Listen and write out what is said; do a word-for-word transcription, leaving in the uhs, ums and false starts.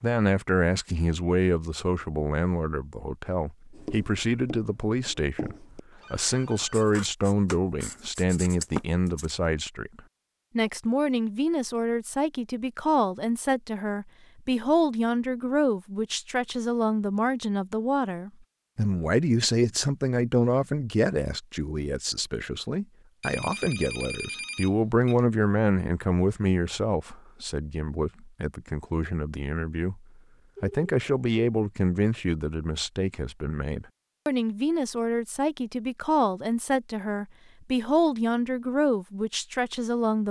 Then, after asking his way of the sociable landlord of the hotel, he proceeded to the police station, a single-storied stone building standing at the end of a side street. Next morning Venus ordered Psyche to be called and said to her, "Behold yonder grove which stretches along the margin of the water." "And why do you say it's something I don't often get?" asked Juliet suspiciously. "I often get letters." "You will bring one of your men and come with me yourself," said Gimblett at the conclusion of the interview. "I think I shall be able to convince you that a mistake has been made." Morning Venus ordered Psyche to be called and said to her, "Behold yonder grove which stretches along the